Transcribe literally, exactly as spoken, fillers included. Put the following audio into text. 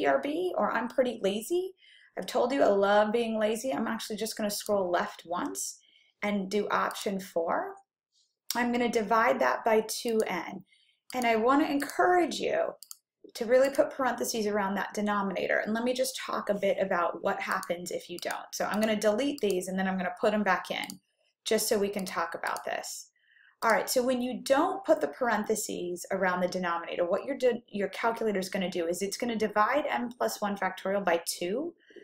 P R B, or I'm pretty lazy. I've told you I love being lazy. I'm actually just going to scroll left once and do option four. I'm going to divide that by two n. And I want to encourage you to really put parentheses around that denominator. And let me just talk a bit about what happens if you don't. So I'm going to delete these and then I'm going to put them back in just so we can talk about this. All right, so when you don't put the parentheses around the denominator, what your, your calculator is going to do is it's going to divide n plus one factorial by two.